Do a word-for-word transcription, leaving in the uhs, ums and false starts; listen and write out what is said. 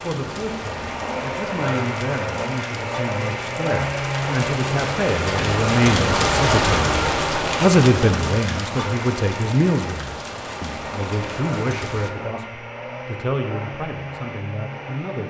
For the portrait, I took my Aunt Vera along to the Saint Mark's Square and to the cafe where we were amazing secretary, as it had been arranged that he would take his meals with me. I was a true worshipper of the gospel. To tell you in private something that another